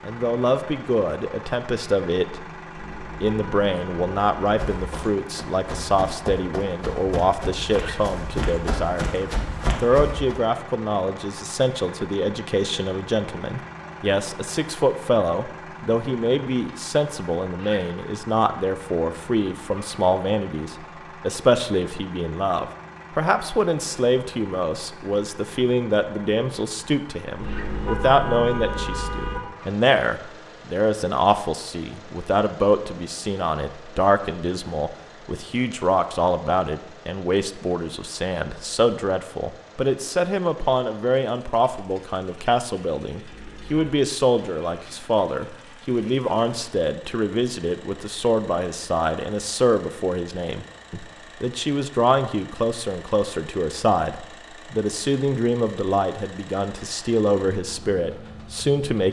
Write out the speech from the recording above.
And though love be good, a tempest of it in the brain will not ripen the fruits like a soft, steady wind, or waft the ships home to their desired haven. Thorough geographical knowledge is essential to the education of a gentleman. Yes, a 6-foot fellow, though he may be sensible in the main, is not, therefore, free from small vanities, especially if he be in love. Perhaps what enslaved Hugh most was the feeling that the damsel stooped to him, without knowing that she stooped. And there is an awful sea, without a boat to be seen on it, dark and dismal, with huge rocks all about it, and waste borders of sand, so dreadful. But it set him upon a very unprofitable kind of castle building. He would be a soldier like his father. He would leave Arnstead to revisit it with the sword by his side and a Sir before his name. That she was drawing Hugh closer and closer to her side, that a soothing dream of delight had begun to steal over his spirit, soon to make